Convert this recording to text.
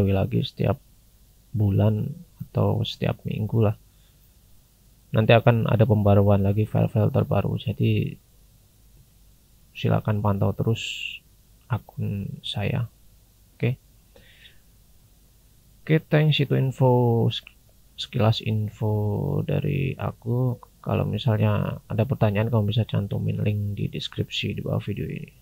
lagi setiap bulan atau setiap minggu lah. Nanti akan ada pembaruan lagi file-file terbaru, jadi silakan pantau terus akun saya. Oke, thanks, itu info, sekilas info dari aku. Kalau misalnya ada pertanyaan, kamu bisa cantumin link di deskripsi di bawah video ini.